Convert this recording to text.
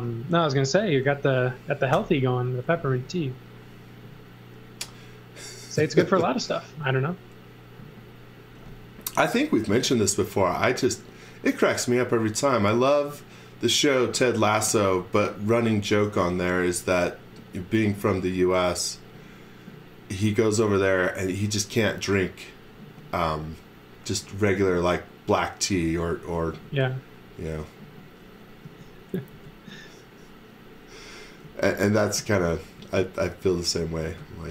No, I was gonna say you got the healthy going, the peppermint tea. Say it's good for a lot of stuff. I don't know. I think we've mentioned this before. It cracks me up every time. I love the show Ted Lasso, but running joke on there is that being from the U.S., he goes over there and he just can't drink just regular like black tea or yeah, you know. And that's kind of, I feel the same way. Like,